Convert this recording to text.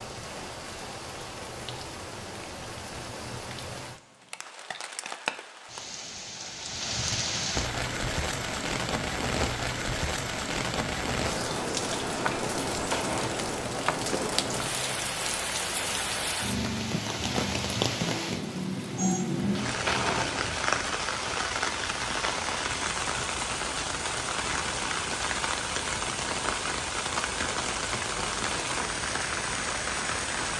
(no speech)